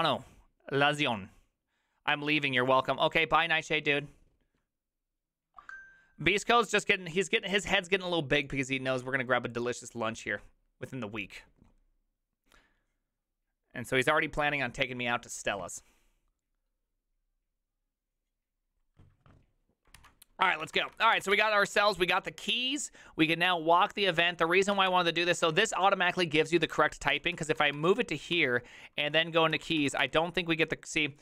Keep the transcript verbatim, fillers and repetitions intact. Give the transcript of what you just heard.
No, Lazion. I'm leaving. You're welcome. Okay, bye, Nightshade, dude. Beast Code's just getting, he's getting, his head's getting a little big because he knows we're going to grab a delicious lunch here within the week. And so he's already planning on taking me out to Stella's. All right, let's go. All right, so we got ourselves, we got the keys. We can now walk the event. The reason why I wanted to do this, so this automatically gives you the correct typing, because if I move it to here and then go into keys, I don't think we get the, see,